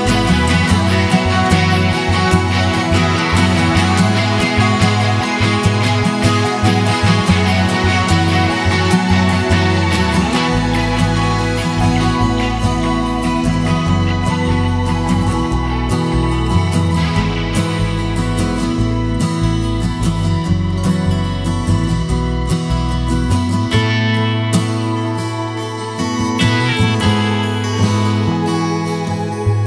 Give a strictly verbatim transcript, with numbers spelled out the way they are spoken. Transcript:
(no speech)